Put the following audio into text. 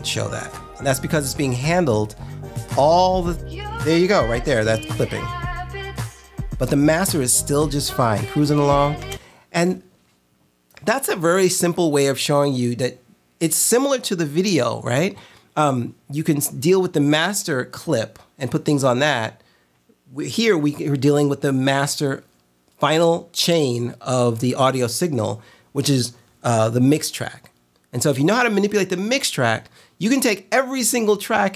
show that. And that's because it's being handled there you go, right there, that's clipping. But the master is still just fine, cruising along. And that's a very simple way of showing you that it's similar to the video, right? You can deal with the master clip and put things on that. Here we're dealing with the master final chain of the audio signal, which is the mix track. And so if you know how to manipulate the mix track, you can take every single track